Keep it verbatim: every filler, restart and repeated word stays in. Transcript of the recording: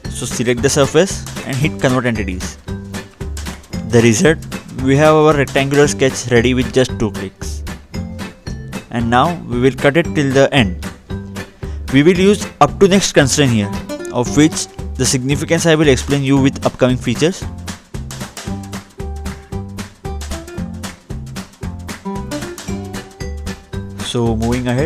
So select the surface and hit convert entities. The result, we have our rectangular sketch ready with just two clicks. And now we will cut it till the end. We will use up to next constraint here, of which the significance I will explain you with upcoming features. So moving ahead.